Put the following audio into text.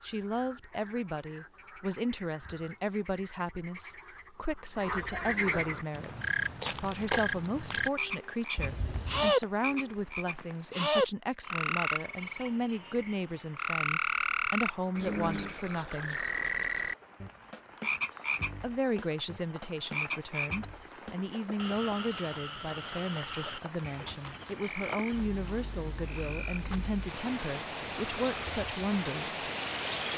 She loved everybody, was interested in everybody's happiness, quick sighted to everybody's merits, thought herself a most fortunate creature, and surrounded with blessings in such an excellent mother, and so many good neighbours and friends, and a home that wanted for nothing. A very gracious invitation was returned, and the evening no longer dreaded by the fair mistress of the mansion. It was her own universal goodwill and contented temper which worked such wonders.